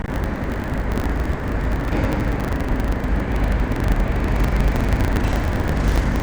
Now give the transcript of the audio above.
(no speech)